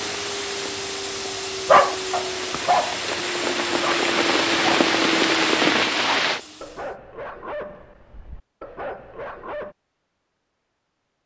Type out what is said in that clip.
(no speech)